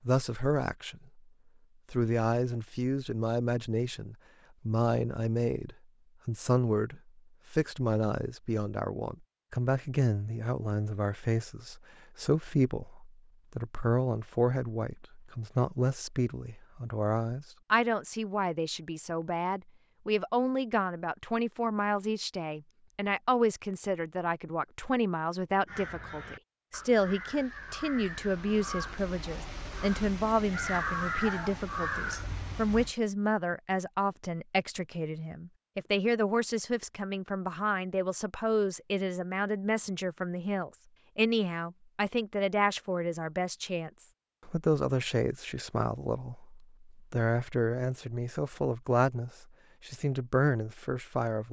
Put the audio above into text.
thus of her action. Through the eyes infused in my imagination, mine I made, and sunward fixed mine eyes beyond our wont. Come back again the outlines of our faces, so feeble that a pearl on forehead white comes not less speedily unto our eyes. I don't see why they should be so bad. We have only gone about 24 miles each day, and I always considered that I could walk 20 miles without difficulty. Still, he continued to abuse his privileges and to involve himself in repeated difficulties, from which his mother as often extricated him. If they hear the horse's hoofs coming from behind, they will suppose it is a mounted messenger from the hills. Anyhow, I think that a dash for it is our best chance. With those other shades, she smiled a little. Thereafter answered me so full of gladness, she seemed to burn in the first fire of